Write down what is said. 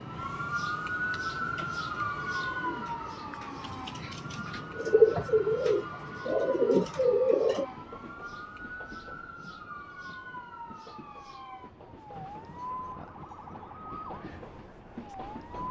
(no speech)